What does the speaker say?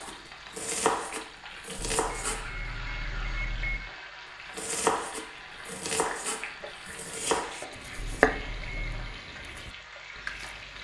(no speech)